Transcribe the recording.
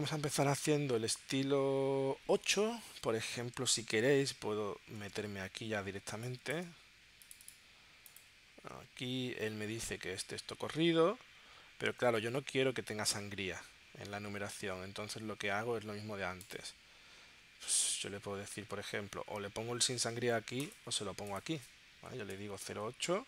Vamos a empezar haciendo el estilo 8. Por ejemplo, si queréis, puedo meterme aquí ya directamente. Aquí él me dice que es texto corrido, pero claro, yo no quiero que tenga sangría en la numeración. Entonces lo que hago es lo mismo de antes. Pues yo le puedo decir, por ejemplo, o le pongo el sin sangría aquí o se lo pongo aquí. ¿Vale? Yo le digo 08